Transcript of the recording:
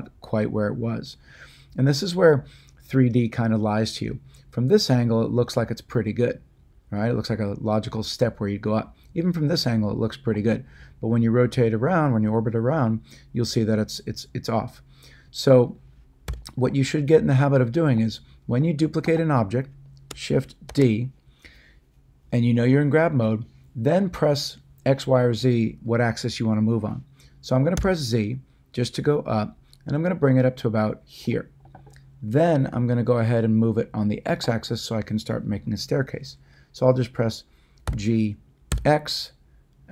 quite where it was. And this is where 3D kind of lies to you. From this angle, it looks like it's pretty good, right? It looks like a logical step where you go up. Even from this angle, it looks pretty good. But when you rotate around, when you orbit around, you'll see that it's off. So what you should get in the habit of doing is when you duplicate an object, Shift D, and you know you're in grab mode, then press X, Y, or Z, what axis you want to move on. So I'm going to press Z just to go up, and I'm going to bring it up to about here. Then I'm going to go ahead and move it on the X-axis so I can start making a staircase. So I'll just press GX,